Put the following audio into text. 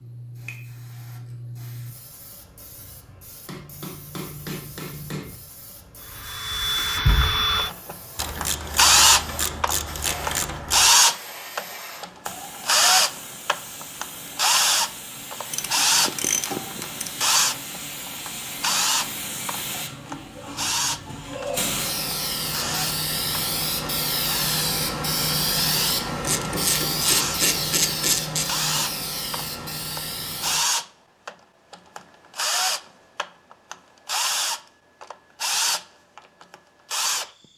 (no speech)